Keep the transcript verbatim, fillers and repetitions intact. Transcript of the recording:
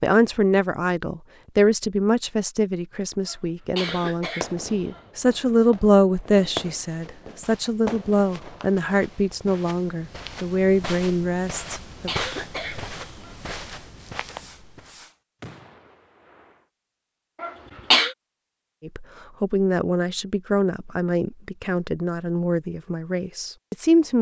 My aunts were never idle. There was to be much festivity Christmas week, and a ball on Christmas Eve. "Such a little blow with this," she said, "such a little blow, and the heart beats no longer, the weary brain rests, the hoping that when I should be grown up I might be counted not unworthy of my race." It seemed to me